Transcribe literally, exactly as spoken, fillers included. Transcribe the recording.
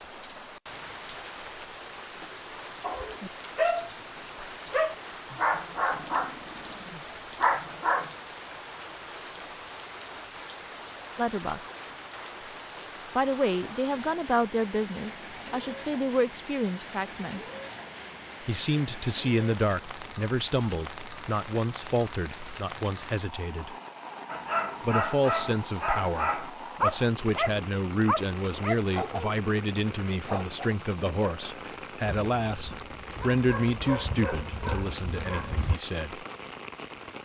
Letterbox. By the way, they have gone about their business. I should say they were experienced cracksmen. He seemed to see in the dark, never stumbled, not once faltered, not once hesitated. But a false sense of power, a sense which had no root and was merely vibrated into me from the strength of the horse, had, alas, rendered me too stupid to listen to anything he said.